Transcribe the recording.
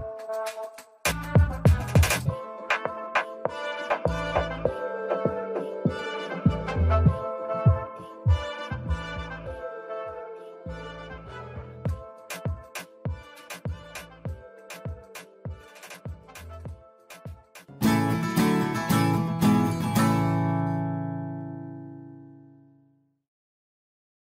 (no speech)